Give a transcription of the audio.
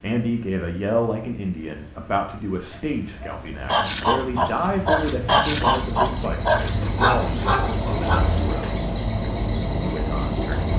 Andy gave a yell like an Indian, about to do a stage scalping act, barely dived under the handlebars of his bike as he yelled with the momentum to road. He went on, turning